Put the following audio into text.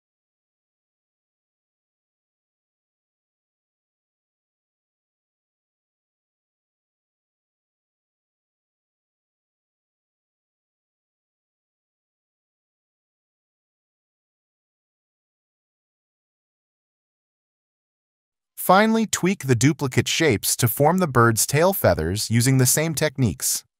Finally, tweak the duplicate shapes to form the bird's tail feathers using the same techniques.